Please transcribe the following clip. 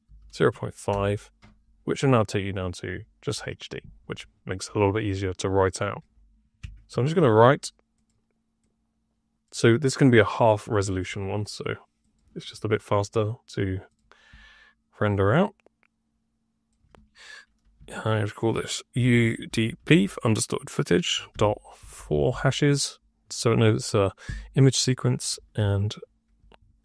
0.5, which will now take you down to just HD, which makes it a little bit easier to write out. So I'm just going to write. So this can be a half resolution one, so it's just a bit faster to render out. I have to call this UDP for undistorted footage .4 hashes, so it knows it's an image sequence, and